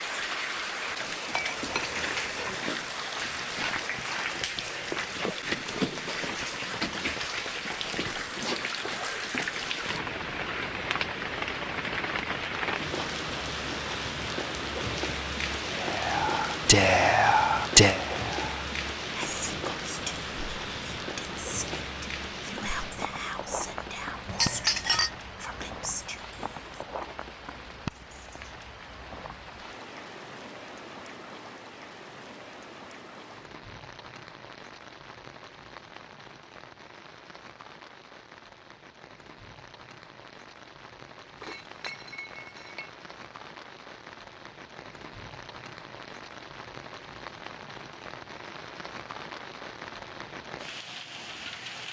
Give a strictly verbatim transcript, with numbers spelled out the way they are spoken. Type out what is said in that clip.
Der, der. West Coast Street. Throughout the house and down the street. From lips to